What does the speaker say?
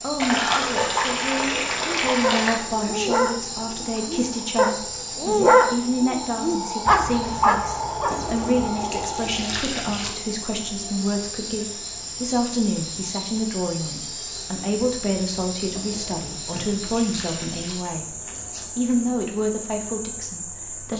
Oh my God, so he holding her off by her shoulders after they had kissed each other, as if even in that darkness he could see her face and reading its expression a quicker answer to his questions than words could give. This afternoon he sat in the drawing room, unable to bear the solitude of his study or to employ himself in any way, even though it were the faithful Dixon that